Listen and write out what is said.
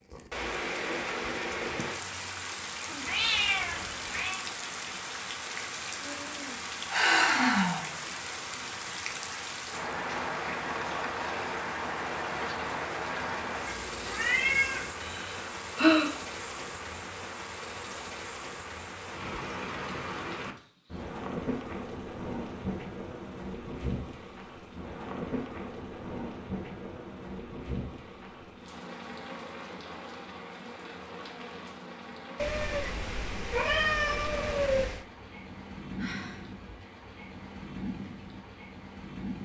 (no speech)